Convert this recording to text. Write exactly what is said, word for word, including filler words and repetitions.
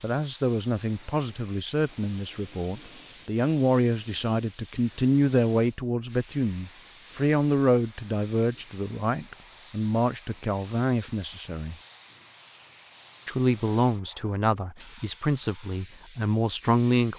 But as there was nothing positively certain in this report, the young warriors decided to continue their way towards Béthune, free on the road to diverge to the right and march to Calvin if necessary. Truly belongs to another is principally and more strongly inclined